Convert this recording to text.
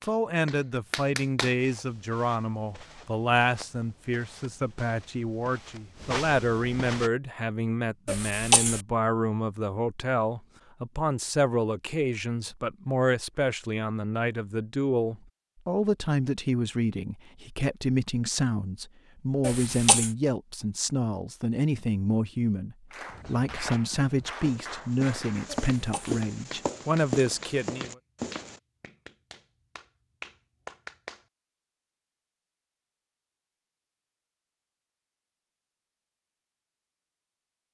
So ended the fighting days of Geronimo, the last and fiercest Apache war chief. The latter remembered having met the man in the barroom of the hotel upon several occasions, but more especially on the night of the duel. All the time that he was reading, he kept emitting sounds, more resembling yelps and snarls than anything more human, like some savage beast nursing its pent-up rage. One of this kidney...